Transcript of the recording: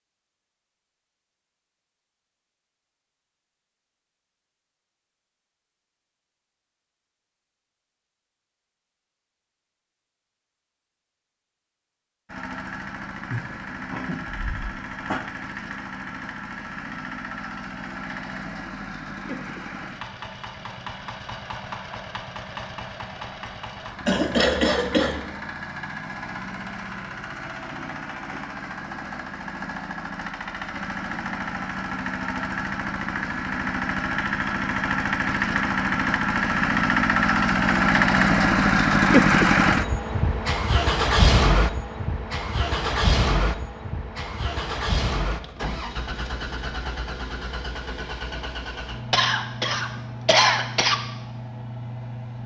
(no speech)